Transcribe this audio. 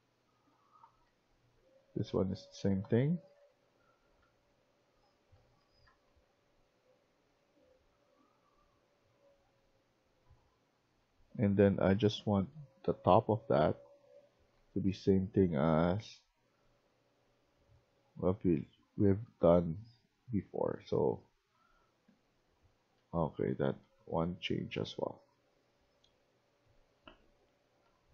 This one is the same thing. And then I just want the top of that to be same thing as what we've done before. So okay, that one change as well.